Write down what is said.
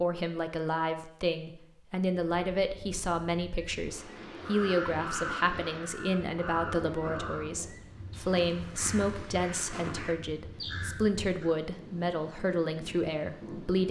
before him like a live thing, and in the light of it he saw many pictures, heliographs of happenings in and about the laboratories. Flame, smoke dense and turgid, splintered wood, metal hurtling through air, bleeding